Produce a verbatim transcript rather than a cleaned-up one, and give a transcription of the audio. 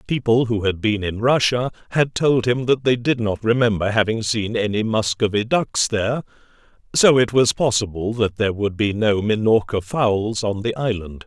People who had been in Russia had told him that they did not remember having seen any Muscovy ducks there, so it was possible that there would be no Minorca fowls on the island.